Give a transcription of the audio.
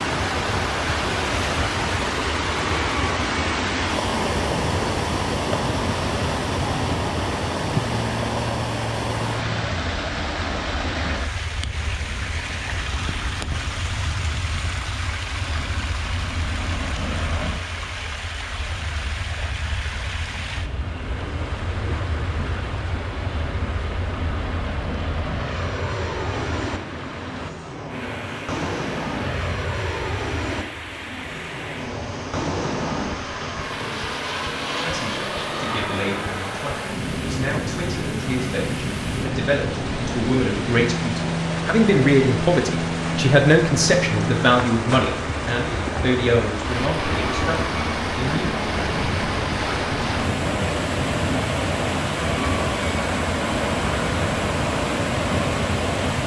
Now 20 years of age, had developed into a woman of great beauty. Having been reared in poverty, she had no conception of the value of money, and though the earl was remarkably extravagant, he knew that.